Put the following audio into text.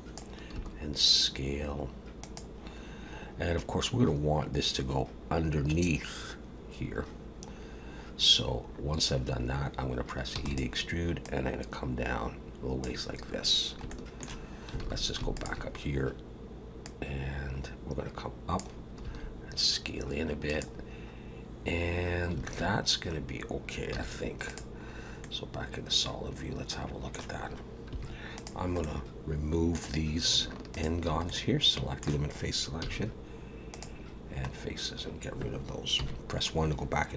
and scale. And of course we're going to want this to go underneath here. So once I've done that, I'm going to press E to extrude, and I'm going to come down a little ways like this. Let's just go back up here, and we're going to come up and scale in a bit, and that's going to be okay, I think. So back in the solid view, let's have a look at that. I'm going to remove these n-gons here, selecting them in face selection and faces, and get rid of those. Press 1 to go back